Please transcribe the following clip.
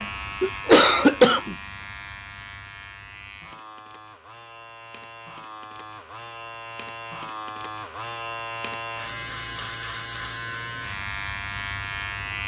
(no speech)